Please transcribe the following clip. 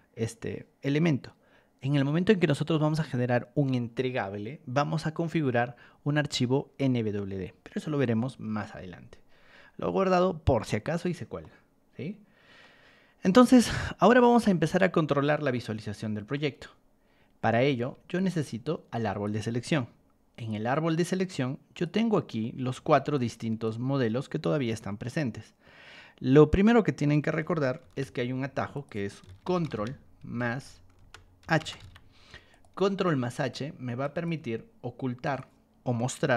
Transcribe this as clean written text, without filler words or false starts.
elemento. En el momento en que nosotros vamos a generar un entregable, vamos a configurar un archivo NWD, pero eso lo veremos más adelante. Lo he guardado por si acaso y se cuelga, ¿sí? Entonces, ahora vamos a empezar a controlar la visualización del proyecto. Para ello, yo necesito al árbol de selección. En el árbol de selección, yo tengo aquí los 4 distintos modelos que todavía están presentes. Lo primero que tienen que recordar es que hay un atajo que es control más H. Control más H me va a permitir ocultar o mostrar